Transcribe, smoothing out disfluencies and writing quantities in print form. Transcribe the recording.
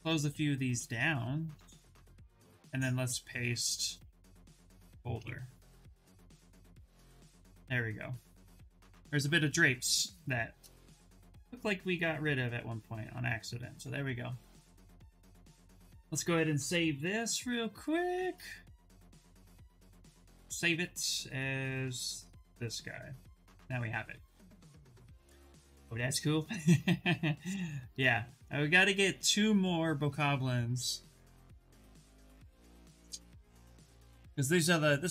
close a few of these down, and then let's paste folder. There we go. There's a bit of drapes that look like we got rid of at one point on accident, so there we go. Let's go ahead and save this real quick. Save it as this guy. Now we have it. Oh, that's cool. Yeah, we gotta get 2 more bokoblins. Because these are this